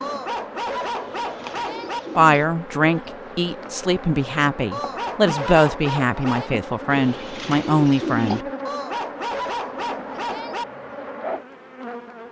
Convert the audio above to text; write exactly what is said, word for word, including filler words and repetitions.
Fire, drink, eat, sleep, and be happy. Let us both be happy, my faithful friend, my only friend.